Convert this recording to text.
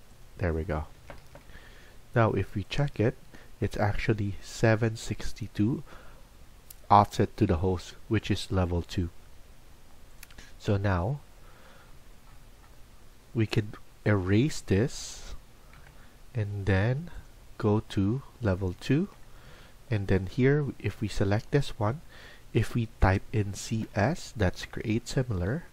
There we go. Now if we check it, it's actually 762 offset to the host, which is level 2. So now we could erase this and then go to level 2, and then here if we select this one, if we type in CS, that's create similar,